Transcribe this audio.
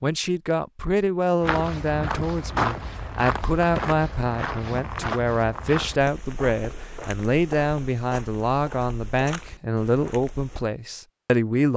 When she'd got pretty well along down towards me, I put out my pipe and went to where I fished out the bread, and lay down behind a log on the bank in a little open place.